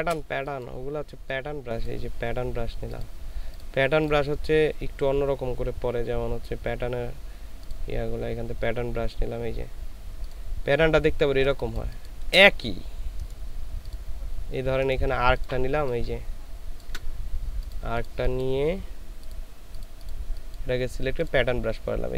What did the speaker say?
Pattern ওগুলো হচ্ছে pattern brush. এই যে প্যাটার্ন ব্রাশ নিলাম। প্যাটার্ন ব্রাশ হচ্ছে একটু অন্যরকম করে পড়ে, যেমন হচ্ছে প্যাটার্নের ইয়াগুলো। এখান থেকে প্যাটার্ন ব্রাশ নিলাম। এই যে প্যাটার্নটা দেখতে পারি এরকম হয় একই। এই ধরেন এখানে আর্কটা নিলাম। এই যে আর্কটা নিয়ে এটাকে সিলেক্ট করে প্যাটার্ন ব্রাশ করলাম।